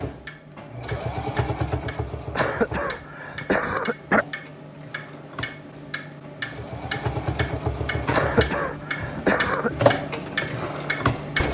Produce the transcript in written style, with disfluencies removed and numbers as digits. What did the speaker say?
(no speech)